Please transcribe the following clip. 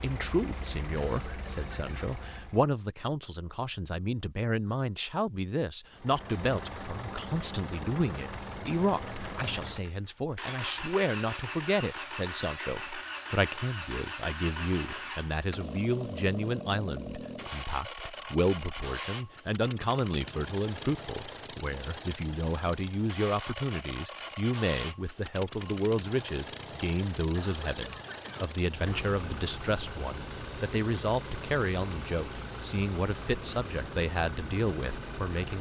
"In truth, Signor," said Sancho, "one of the counsels and cautions I mean to bear in mind shall be this, not to belt, for I'm constantly doing it. Iroc, I shall say henceforth, and I swear not to forget it," said Sancho. "What I can give, I give you, and that is a real, genuine island, compact, well-proportioned, and uncommonly fertile and fruitful, where, if you know how to use your opportunities, you may, with the help of the world's riches, gain those of heaven." Of the adventure of the distressed one, that they resolved to carry on the joke, seeing what a fit subject they had to deal with for making